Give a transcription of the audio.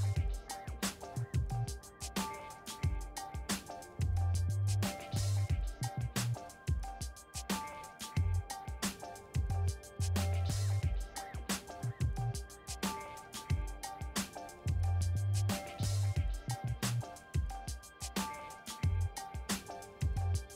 (no speech)